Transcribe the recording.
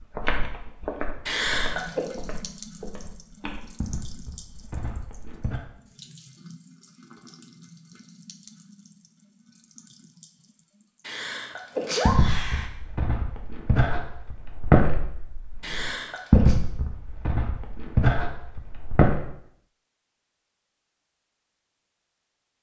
(no speech)